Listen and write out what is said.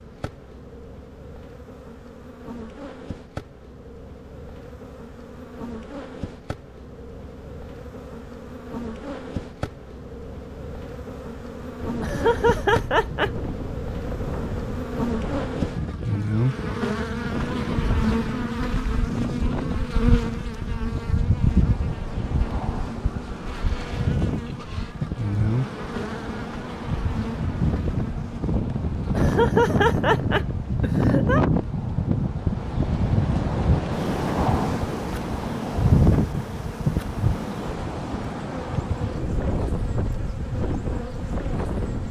(no speech)